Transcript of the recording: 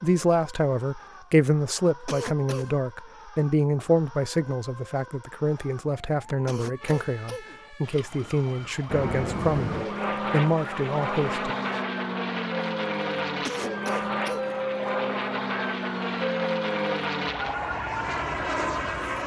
These last, however, gave them the slip by coming in the dark, and being informed by signals of the fact that the Corinthians left half their number at Kenkreon, in case the Athenians should go against Cromendor, and marched in all haste.